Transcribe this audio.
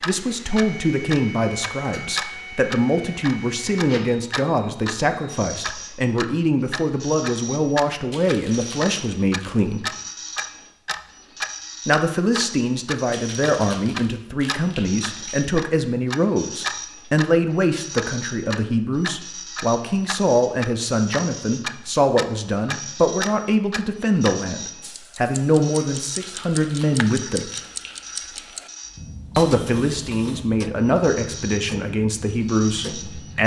This was told to the king by the scribes, that the multitude were sinning against God as they sacrificed, and were eating before the blood was well washed away, and the flesh was made clean. Now the Philistines divided their army into 3 companies, and took as many roads, and laid waste the country of the Hebrews, while King Saul and his son Jonathan saw what was done, but were not able to defend the land, having no more than 600 men with them. Now the Philistines made another expedition against the Hebrews,